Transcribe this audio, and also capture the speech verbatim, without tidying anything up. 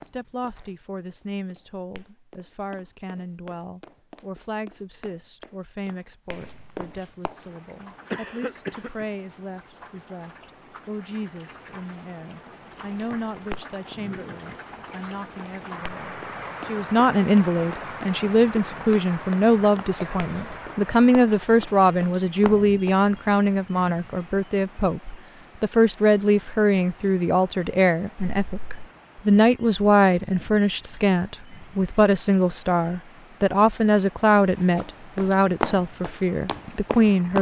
Step lofty, for this name is told As far as cannon dwell, Or flag subsist, or fame export Her deathless syllable. At least to pray is left, is left, O Jesus, in the air. I know not which thy chamber is, I'm knocking everywhere. She was not an invalid, and she lived in seclusion from no love disappointment. The coming of the first robin was a jubilee beyond crowning of monarch or birthday of pope, the first red leaf hurrying through the altered air, an epoch. The night was wide and furnished scant, with but a single star, that often as a cloud it met, blew out itself for fear. The queen, her